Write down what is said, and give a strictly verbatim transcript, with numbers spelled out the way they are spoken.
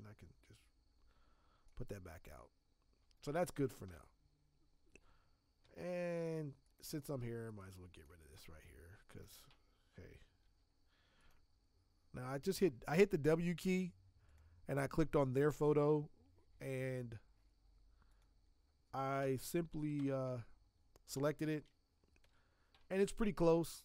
I can just put that back out. So that's good for now. And since I'm here, I might as well get rid of this right here because, hey. Now I just hit, I hit the W key and I clicked on their photo and I simply uh, selected it and it's pretty close.